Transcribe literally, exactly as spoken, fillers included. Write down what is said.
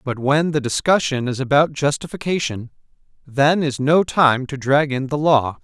But when the discussion is about justification, then is no time to drag in the law.